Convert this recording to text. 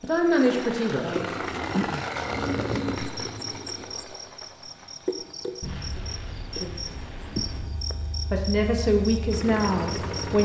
I manage pretty well. But never so weak as now, when